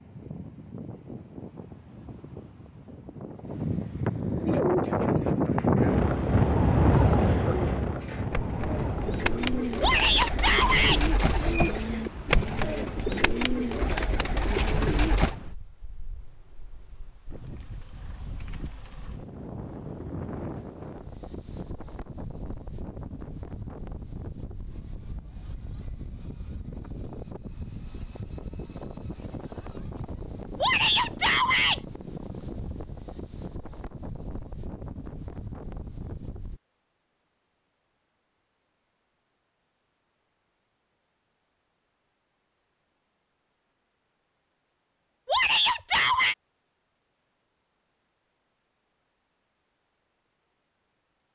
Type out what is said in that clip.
(no speech)